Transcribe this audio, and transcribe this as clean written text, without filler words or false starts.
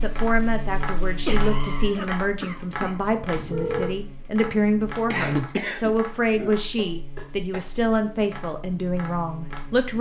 But for a month afterwards, she looked to see him emerging from some by-place in the city and appearing before her. So afraid was she that he was still unfaithful and doing wrong. Looked